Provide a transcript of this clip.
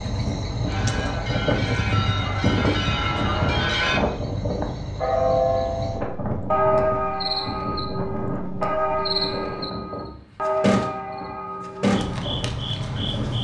(no speech)